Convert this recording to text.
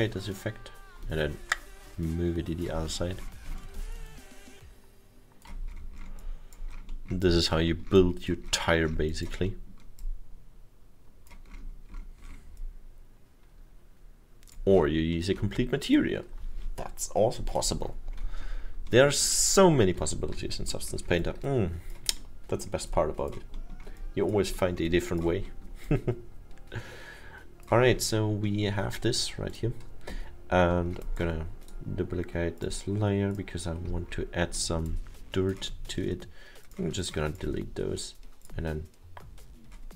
this effect and then move it to the other side. This is how you build your tire basically. Or you use a complete material. That's also possible. There are so many possibilities in Substance Painter. That's the best part about it. You always find a different way. Alright, so we have this right here. And I'm gonna duplicate this layer because I want to add some dirt to it. I'm just gonna delete those and then